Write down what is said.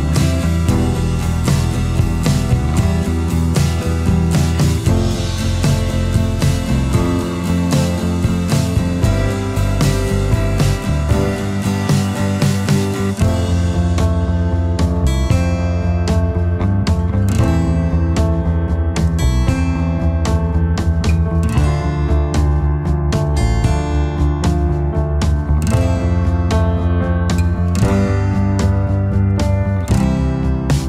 (no speech)